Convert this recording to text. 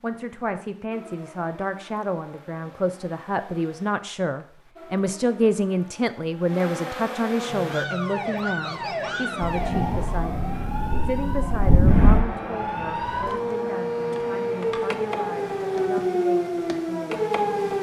Once or twice he fancied he saw a dark shadow on the ground close to the hut, but he was not sure, and was still gazing intently when there was a touch on his shoulder, and looking round, he saw the chief beside him. Sitting beside her, Robin told her what had been done from the time when his party arrived at the lovely lady.